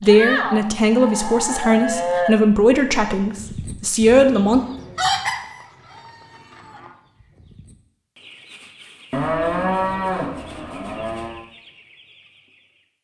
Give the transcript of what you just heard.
There, in a tangle of his horse's harness and of embroidered trappings, the Sieur de Lamont.